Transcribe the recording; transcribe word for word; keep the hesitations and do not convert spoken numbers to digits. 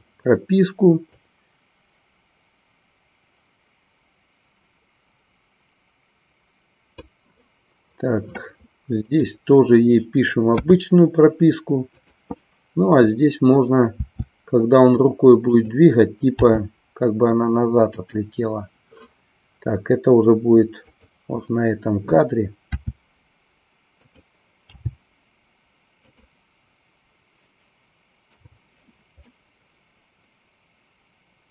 прописку. Так, здесь тоже ей пишем обычную прописку. Ну а здесь можно, когда он рукой будет двигать, типа как бы она назад отлетела. Так, это уже будет вот на этом кадре.